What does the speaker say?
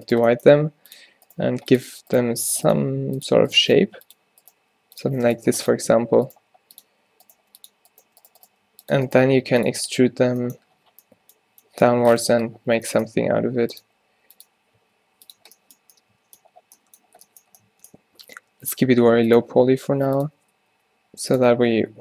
divide them and give them some sort of shape, something like this, for example. And then you can extrude them downwards and make something out of it. Let's keep it very low poly for now, so that we